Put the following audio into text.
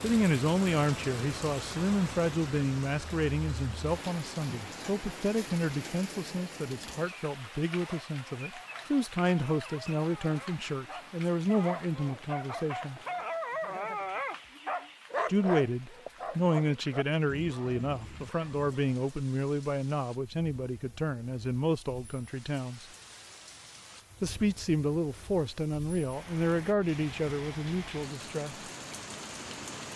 Sitting in his only armchair, he saw a slim and fragile being masquerading as himself on a Sunday, so pathetic in her defenselessness that his heart felt big with the sense of it. Stu's kind hostess now returned from church, and there was no more intimate conversation. Jude waited, knowing that she could enter easily enough, the front door being opened merely by a knob which anybody could turn, as in most old country towns. The speech seemed a little forced and unreal, and they regarded each other with a mutual distress.